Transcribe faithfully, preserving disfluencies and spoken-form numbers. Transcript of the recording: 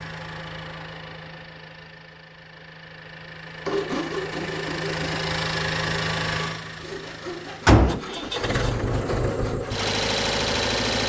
(no speech)